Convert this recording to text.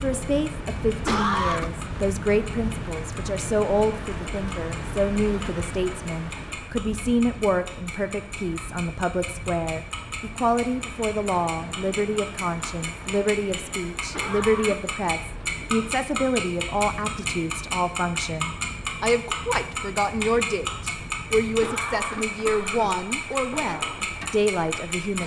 For a space of 15 years, those great principles which are so old for the thinker, so new for the statesman, could be seen at work in perfect peace on the public square. Equality before the law, liberty of conscience, liberty of speech, liberty of the press, the accessibility of all aptitudes to all function. I have quite forgotten your date. Were you a success in the year 1 or when? Daylight of the human